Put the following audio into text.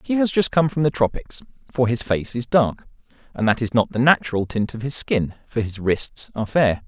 He has just come from the tropics, for his face is dark, and that is not the natural tint of his skin, for his wrists are fair.